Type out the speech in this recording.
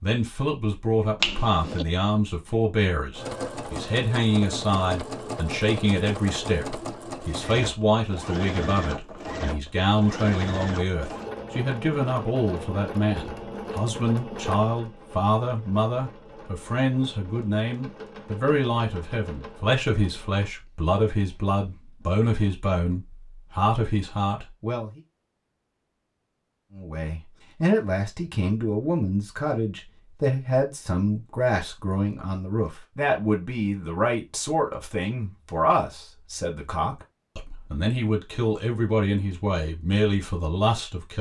Then Philip was brought up the path in the arms of 4 bearers, his head hanging aside and shaking at every step, his face white as the wig above it, and his gown trailing along the earth. She had given up all for that man, husband, child, father, mother, her friends, her good name, the very light of heaven, flesh of his flesh, blood of his blood, bone of his bone, heart of his heart. Well, he went away, and at last he came to a woman's cottage that had some grass growing on the roof. "That would be the right sort of thing for us," said the cock. And then he would kill everybody in his way, merely for the lust of killing.